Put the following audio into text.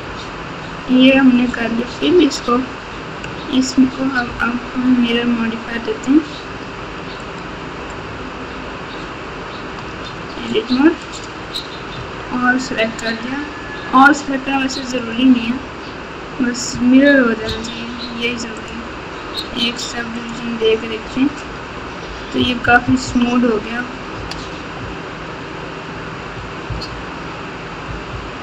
ये हमने कर ली। फिर इसको अब हम मिरर मॉडिफाई देते हैं, एडिट मोड, और सेलेक्ट कर दिया। और सेलेक्ट करना वैसे ज़रूरी नहीं है, बस मिरर हो जाना चाहिए, यही ज़रूरी है। एक सब डिवीजन दे कर देखते हैं तो ये काफ़ी स्मूथ हो गया।